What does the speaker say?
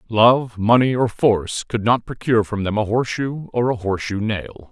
Love, money, or force could not procure from them a horseshoe or a horseshoe nail.